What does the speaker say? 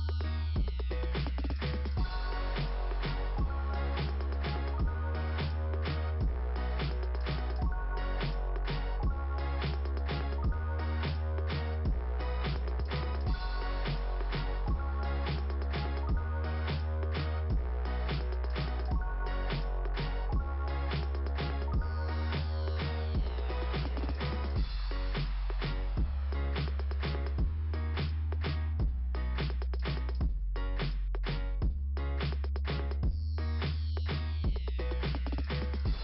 (no speech)